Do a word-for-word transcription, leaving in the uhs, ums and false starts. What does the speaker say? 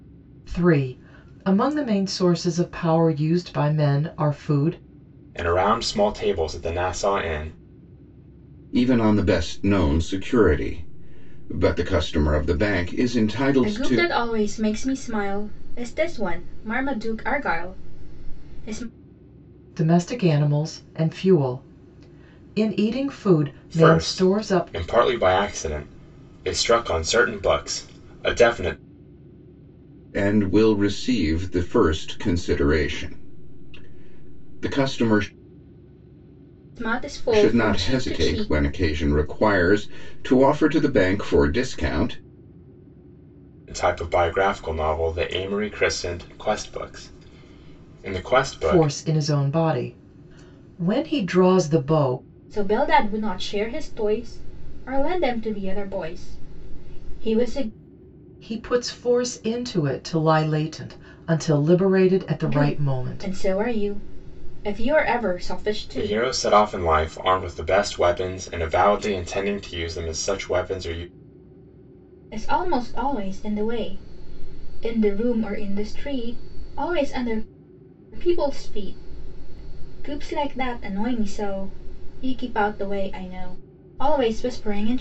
three. Among the main sources of power used by men are food and around small tables at the Nassau Inn. Even on the best-known security. But the customer of the bank is entitled to... A group to... that always makes me smile is this one, Marmaduke Argyle. His... Domestic animals and fuel. In eating food, man First, stores up... and partly by accident, is struck on certain books, a definite... and will receive the first consideration. The customer should not hesitate when occasion requires to offer to the bank for discount a type of biographical novel that Amory christened quest books. In the quest book, force in his own body. When he draws the bow, so Bildad would not share his toys or lend them to the other boys. He was a He puts force into it to lie latent until liberated at the Good. right moment. And so are you. If you are ever selfish too. The hero set off in life armed with the best weapons and avowedly intending to use them as such weapons are used. Is almost always in the way. In the room or in the street, always under people's feet. Groups like that annoy me so. You keep out the way, I know. Always whispering and